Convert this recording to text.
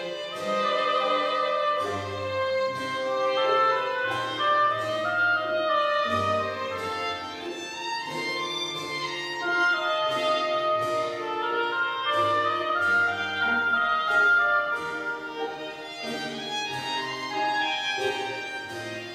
(no speech)